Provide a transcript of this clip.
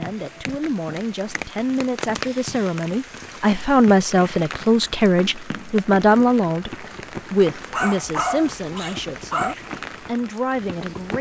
And at 2 in the morning, just 10 minutes after the ceremony, I found myself in a close carriage with Madame Lalande, with Mrs. Simpson, I should say, and driving at a great